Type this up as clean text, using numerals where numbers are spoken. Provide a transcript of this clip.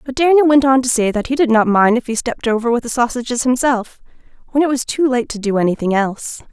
But Daniel went on to say that he did not mind if he stepped over with the sausages himself, when it was too late to do anything else.